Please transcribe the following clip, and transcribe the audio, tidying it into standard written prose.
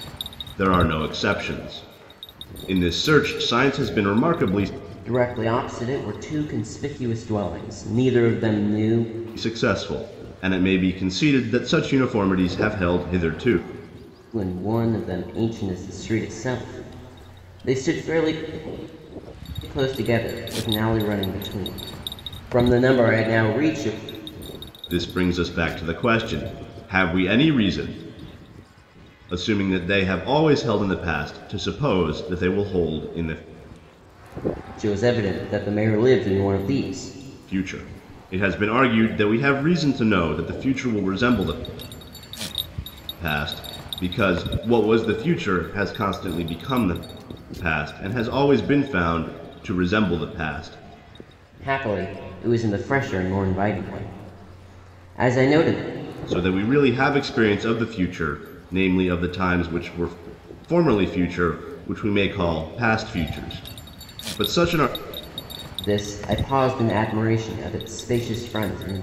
There are no exceptions. In this search, science has been remarkably... Directly opposite it were 2 conspicuous dwellings, neither of them new... successful, and it may be conceded that such uniformities have held hitherto. And one of them ancient as the street itself. They stood fairly close together, with an alley running between. From the number I had now reached... This brings us back to the question, have we any reason, assuming that they have always held in the past, to suppose that they will hold in the... It was evident that the mayor lived in one of these. Future. It has been argued that we have reason to know that the future will resemble the past, because what was the future has constantly become the past, and has always been found to resemble the past. Happily, it was in the fresher and more inviting way. As I noted... So that we really have experience of the future, namely of the times which were formerly future, which we may call past futures. But such an... This, I paused in admiration of its spacious front and